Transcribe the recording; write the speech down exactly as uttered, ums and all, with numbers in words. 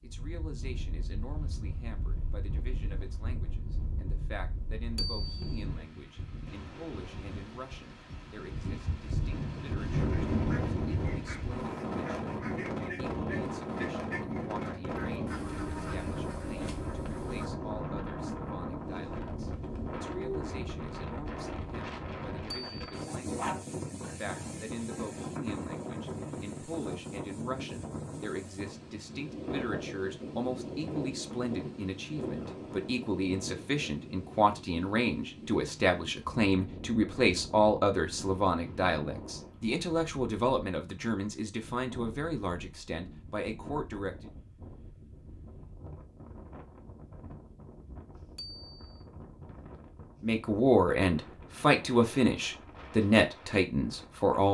Its realization is enormously hampered by the division of its languages, and the fact that in the Bohemian language, in Polish and in Russian, there exist distinct literatures completely explaining convention, equally insufficient in quantity and range to establish a claim to replace all other Slavonic dialects. Its realization is enormously hampered by the division of its languages, and the fact that in the Bohemian language, in Polish and in Russian, there exist distinct literatures almost equally splendid in achievement, but equally insufficient in quantity and range to establish a claim to replace all other Slavonic dialects. The intellectual development of the Germans is defined to a very large extent by a court-directed make war and fight to a finish. The net tightens for all.